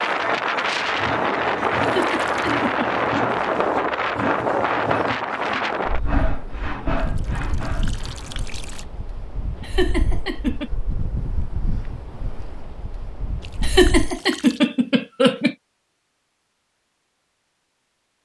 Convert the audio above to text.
(no speech)